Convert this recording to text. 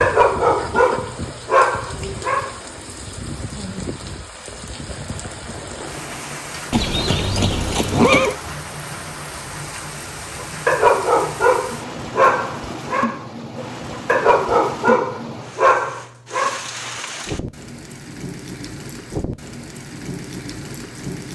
(no speech)